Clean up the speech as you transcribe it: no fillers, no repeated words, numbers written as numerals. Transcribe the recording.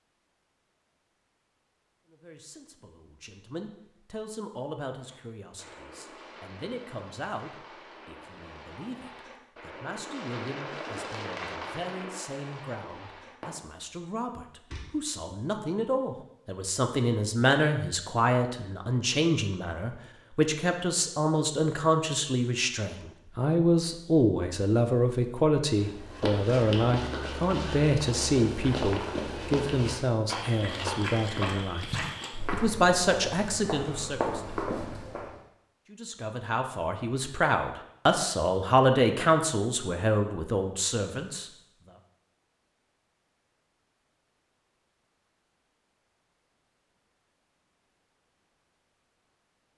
A very sensible old gentleman tells him all about his curiosities, and then it comes out, if you will believe it, that Master William has been on the very same ground as Master Robert, who saw nothing at all. There was something in his manner, his quiet and unchanging manner, which kept us almost unconsciously restrained. I was always a lover of equality, brother, and I can't bear to see people give themselves airs without any right. It was by such accidental circumstances you discovered how far he was proud. Thus, all holiday councils were held with old servants.